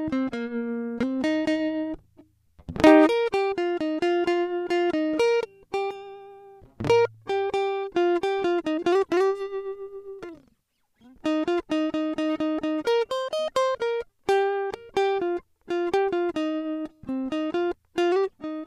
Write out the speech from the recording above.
(no speech)